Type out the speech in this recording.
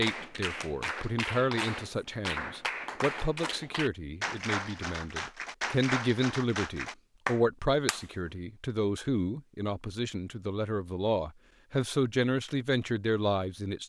8, therefore, put entirely into such hands, what public security, it may be demanded, can be given to liberty, or what private security to those who, in opposition to the letter of the law, have so generously ventured their lives in its